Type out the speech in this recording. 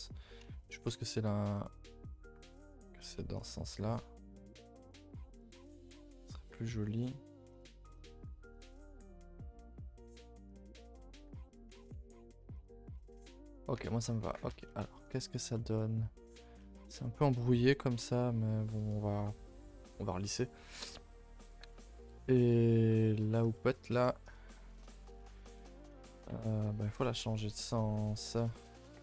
Je suppose que c'est là... que c'est dans ce sens-là. Ce serait plus joli. Ok, moi ça me va. Ok, alors qu'est-ce que ça donne? C'est un peu embrouillé comme ça, mais bon, on va relisser. Et la houppette là, il faut la changer de sens.